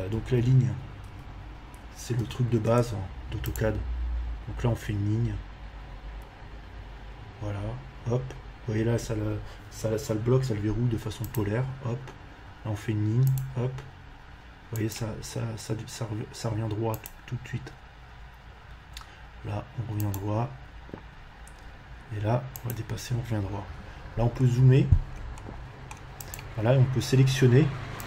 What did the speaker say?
Donc la ligne, c'est le truc de base d'AutoCAD. Donc là on fait une ligne. Voilà, hop. Vous voyez là, ça le bloque, ça le verrouille de façon polaire. Hop. Là on fait une ligne. Hop. Vous voyez, ça revient droit tout de suite. Là, on revient droit. Et là, on va dépasser, on revient droit. Là, on peut zoomer. Voilà, on peut sélectionner